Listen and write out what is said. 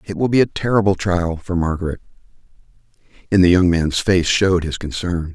It will be a terrible trial for Margaret." And the young man's face showed his concern.